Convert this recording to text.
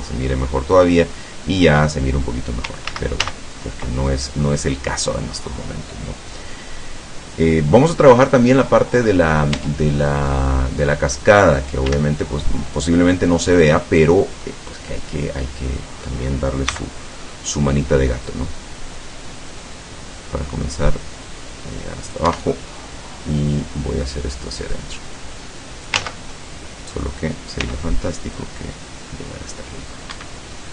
se mire mejor todavía y ya se mira un poquito mejor, pero porque no es el caso en estos momentos, ¿no? Vamos a trabajar también la parte de la cascada, que obviamente pues posiblemente no se vea, pero pues que hay que también darle su manita de gato, ¿no? Para comenzar a llegar hasta abajo, y voy a hacer esto hacia adentro, solo que sería fantástico que llegara hasta arriba.